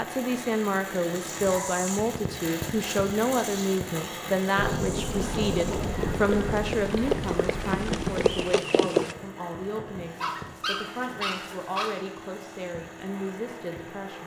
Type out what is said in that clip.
To the San Marco was filled by a multitude who showed no other movement than that which proceeded from the pressure of newcomers trying to force the way forward from all the openings. But the front ranks were already close buried and resisted the pressure.